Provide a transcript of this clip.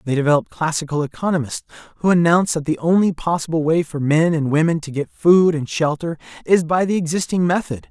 They developed classical economists who announced that the only possible way for men and women to get food and shelter is by the existing method,